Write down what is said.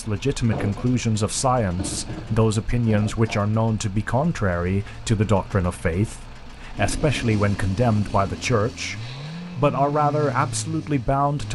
legitimate conclusions of science those opinions which are known to be contrary to the doctrine of faith, especially when condemned by the Church, but are rather absolutely bound to